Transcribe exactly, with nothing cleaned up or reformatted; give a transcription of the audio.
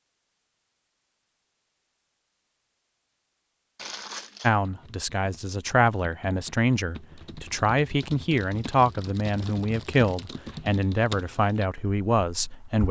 Town, disguised as a traveler and a stranger, to try if he can hear any talk of the man whom we have killed, and endeavor to find out who he was, and where he was.